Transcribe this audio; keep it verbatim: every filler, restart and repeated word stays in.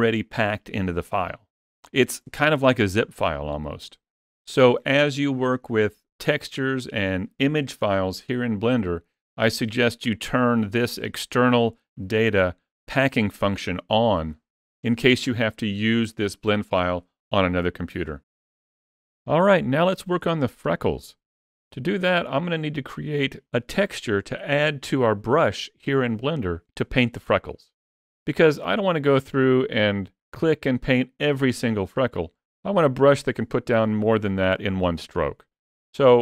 already packed into the file. It's kind of like a zip file almost. So as you work with textures and image files here in Blender, I suggest you turn this external data packing function on in case you have to use this blend file on another computer. All right, now let's work on the freckles. To do that, I'm going to need to create a texture to add to our brush here in Blender to paint the freckles. Because I don't want to go through and click and paint every single freckle. I want a brush that can put down more than that in one stroke. So